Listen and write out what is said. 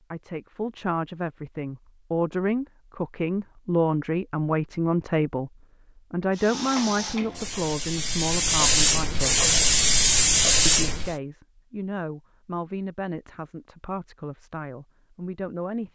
I take full charge of everything, ordering, cooking, laundry and waiting on table, and I don't mind wiping up the floors in a small apartment like this. Miss Gaze, you know, Malvina Bennett hasn't a particle of style, and we don't know anything